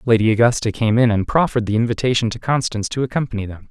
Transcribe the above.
Lady Augusta came in and proffered the invitation to Constance to accompany them.